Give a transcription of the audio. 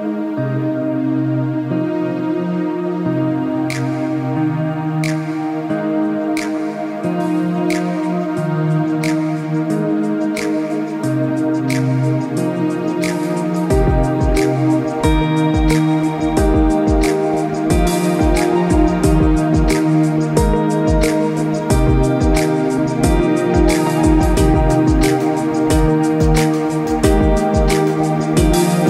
(no speech)